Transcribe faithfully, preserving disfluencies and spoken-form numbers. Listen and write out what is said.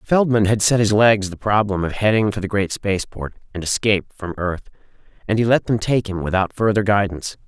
Feldman had set his legs the problem of heading for the great spaceport and escape from Earth, and he let them take him without further guidance.